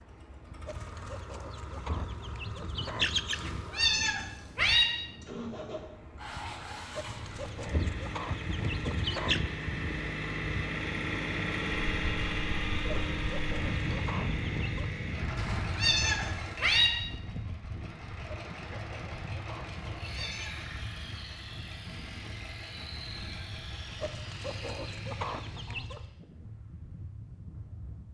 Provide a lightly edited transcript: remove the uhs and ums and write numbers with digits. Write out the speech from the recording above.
(no speech)